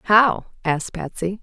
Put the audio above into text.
"How?" asked Patsy.